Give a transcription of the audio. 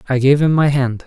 I gave him my hand.